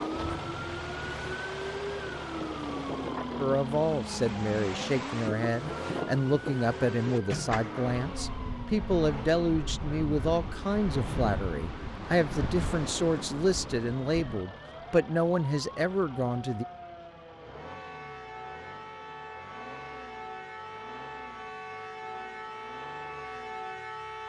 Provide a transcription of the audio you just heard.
Of all, said Mary, shaking her head and looking up at him with a side glance. People have deluged me with all kinds of flattery. I have the different sorts listed and labeled, but no one has ever gone to the...